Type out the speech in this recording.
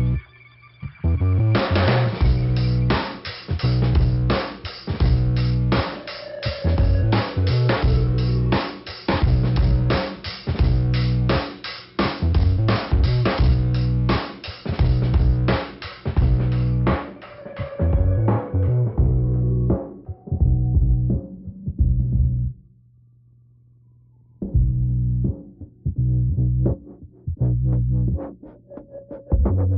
(no speech)